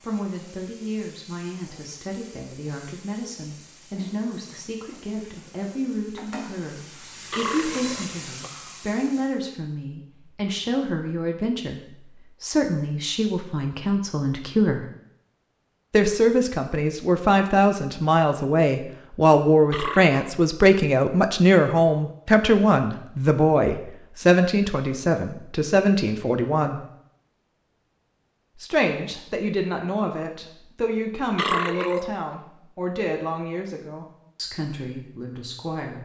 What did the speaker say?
For more than 30 years my aunt has studied there the art of medicine, and knows the secret gift of every root and herb. If you hasten to her, bearing letters from me, and show her your adventure, certainly she will find counsel and cure." Their service companies were 5,000 miles away, while war with France was breaking out much nearer home. Chapter 1. The Boy, 1727 to 1741. Strange that you did not know of it, though you come from the little town, or did long years ago. In this country lived a squire